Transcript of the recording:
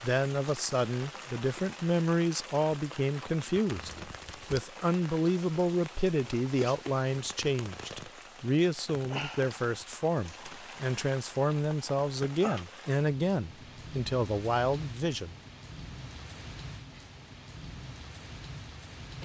Then of a sudden the different memories all became confused. With unbelievable rapidity the outlines changed, reassumed their first form, and transformed themselves again and again until the wild vision